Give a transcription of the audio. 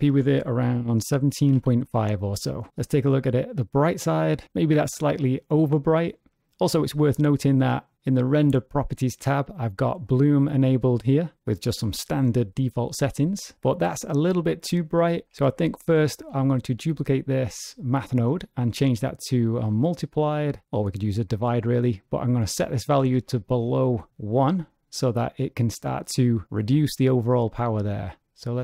happy with it around 17.5 or so. Let's take a look at it. The bright side, maybe that's slightly over bright. Also, it's worth noting that in the render properties tab, I've got bloom enabled here with just some standard default settings, but that's a little bit too bright. So I think first I'm going to duplicate this math node and change that to multiplied, or we could use a divide really, but I'm going to set this value to below 1 so that it can start to reduce the overall power there.